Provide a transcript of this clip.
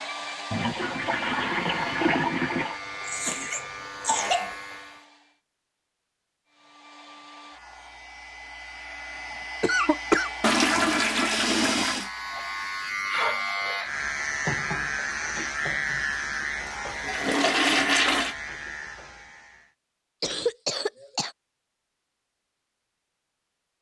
(no speech)